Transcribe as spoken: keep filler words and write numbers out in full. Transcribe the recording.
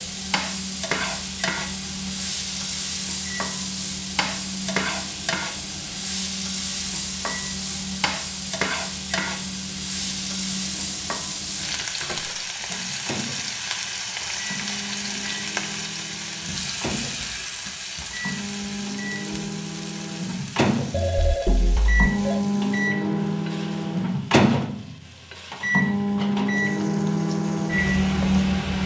(no speech)